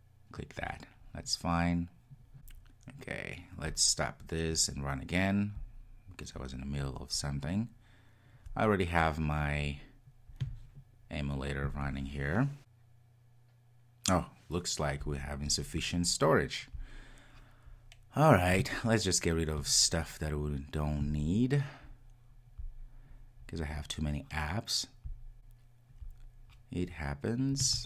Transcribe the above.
Click that. That's fine. Okay, let's stop this and run again because I was in the middle of something. I already have my emulator running here. Oh, looks like we have insufficient storage. All right, let's just get rid of stuff that we don't need because I have too many apps. It happens.